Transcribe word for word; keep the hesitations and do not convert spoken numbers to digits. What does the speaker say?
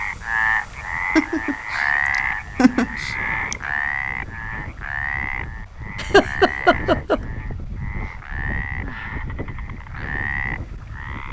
(no speech)